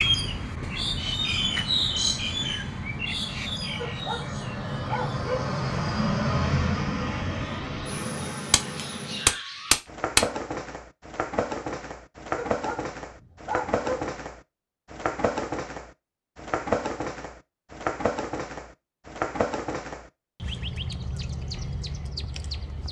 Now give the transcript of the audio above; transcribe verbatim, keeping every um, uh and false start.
(no speech)